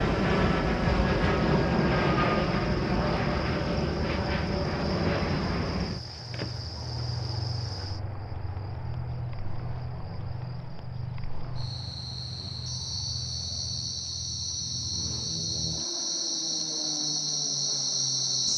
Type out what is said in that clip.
(no speech)